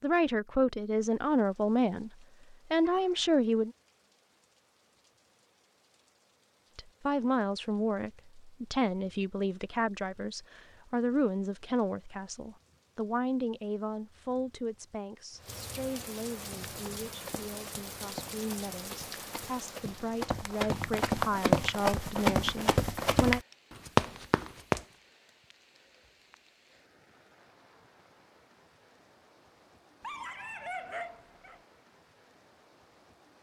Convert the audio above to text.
The writer quoted is an honorable man, and I am sure he would. 5 miles from Warwick, 10 if you believe the cab drivers, are the ruins of Kenilworth Castle. The winding Avon, full to its banks, strays lazily through rich fields and across green meadows, past the bright red brick pile of Charlton Mansion. When